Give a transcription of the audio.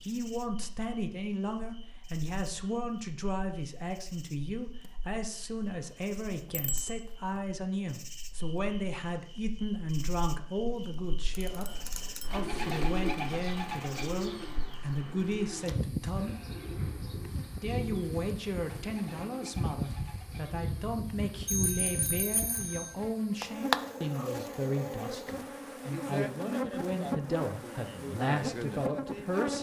He won't stand it any longer, and he has sworn to drive his axe into you as soon as ever he can set eyes on you. So when they had eaten and drunk all the good cheer up, off they went again to the world, and the goody said to Tommy, "Dare you wager $10, mother, that I don't make you lay bare your own shame?" It was very dusty, and I wondered when Adela had last developed her